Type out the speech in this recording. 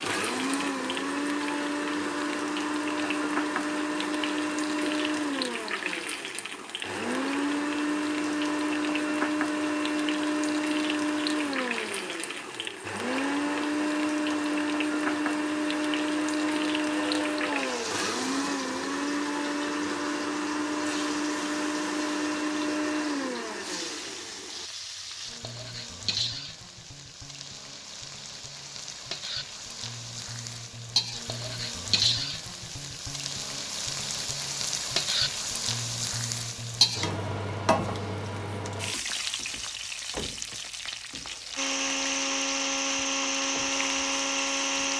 (no speech)